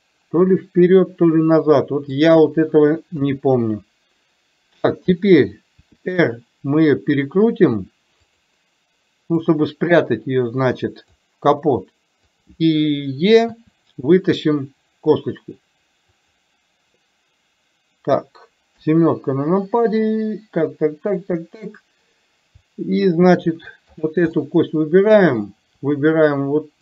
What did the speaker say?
То ли вперед, то ли назад. Вот я вот этого не помню. Так, теперь R мы ее перекрутим. Ну, чтобы спрятать ее, значит, в капот. И E вытащим косточку. Так, семерка на нападе. Так. И, значит, вот эту кость выбираем. Выбираем вот